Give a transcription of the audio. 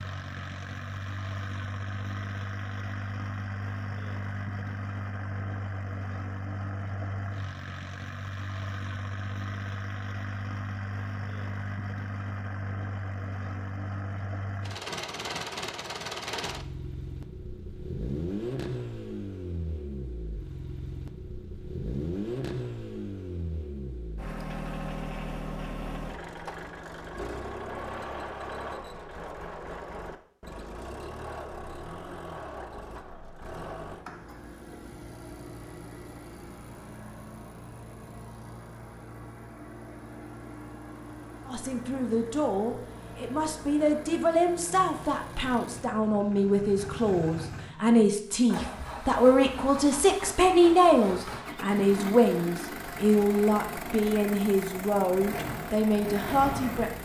Passing through the door, it must be the devil himself that pounced down on me with his claws, and his teeth that were equal to 6 penny nails, and his wings, ill luck be in his road, they made a hearty breakfast.